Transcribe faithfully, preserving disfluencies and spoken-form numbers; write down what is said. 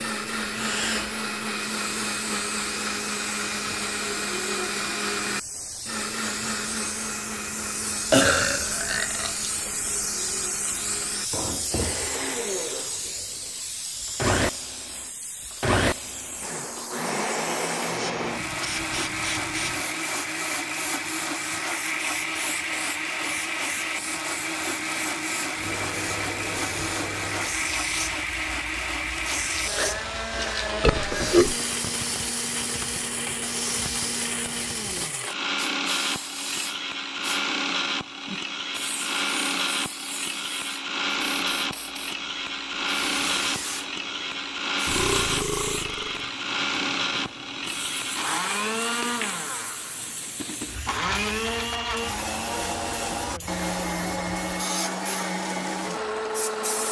(no speech)